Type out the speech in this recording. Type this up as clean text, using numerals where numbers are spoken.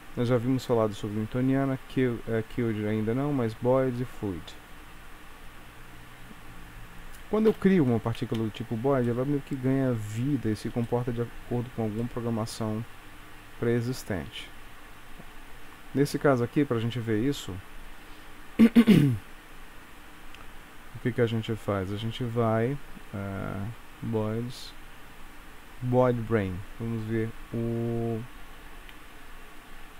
Nós já vimos falado sobre Newtoniana, Kildare ainda não, mas Boyd e Fluid. Quando eu crio uma partícula do tipo Boyd, ela meio que ganha vida e se comporta de acordo com alguma programação pré-existente. Nesse caso aqui, para a gente ver isso, o que a gente faz? A gente vai Boyd Brain. Vamos ver